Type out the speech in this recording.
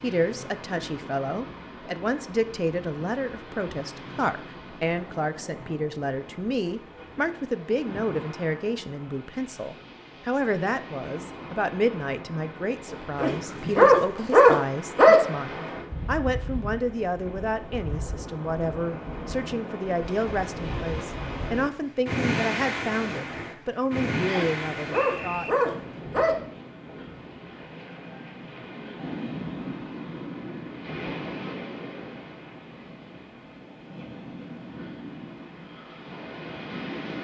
Peters, a touchy fellow, at once dictated a letter of protest to Clark, and Clark sent Peters' letter to me, marked with a big note of interrogation in blue pencil. However that was, about midnight, to my great surprise, Peters opened his eyes and smiled. I went from one to the other without any system whatever, searching for the ideal resting place, and often thinking that I had found it, but only wearying of it at the thought.